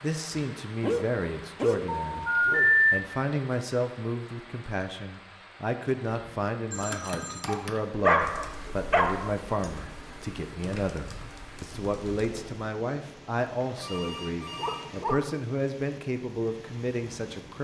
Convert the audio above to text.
This seemed to me very extraordinary, and finding myself moved with compassion, I could not find in my heart to give her a blow, but ordered my farmer to get me another. As to what relates to my wife, I also agree. A person who has been capable of committing such a criminal